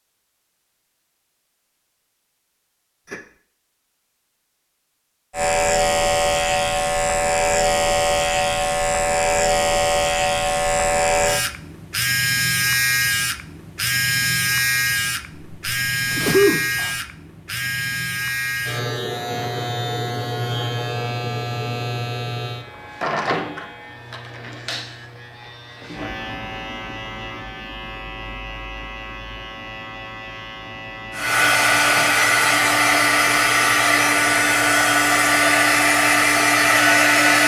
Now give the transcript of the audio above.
(no speech)